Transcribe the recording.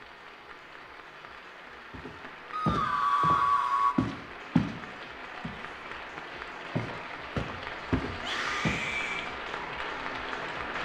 (no speech)